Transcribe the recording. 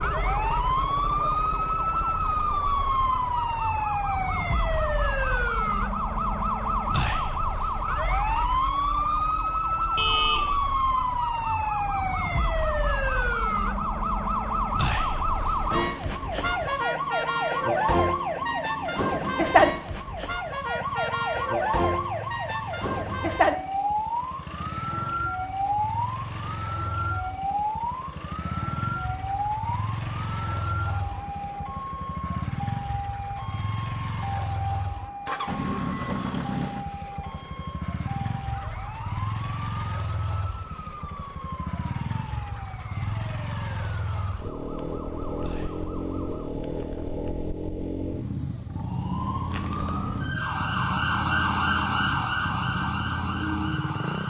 (no speech)